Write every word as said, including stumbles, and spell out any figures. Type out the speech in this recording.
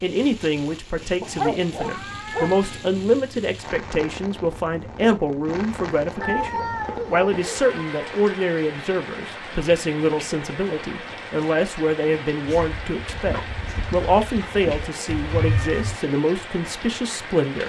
in anything which partakes of the infinite. The most unlimited expectations will find ample room for gratification, while it is certain that ordinary observers, possessing little sensibility, unless where they have been warned to expect, will often fail to see what exists in the most conspicuous splendor.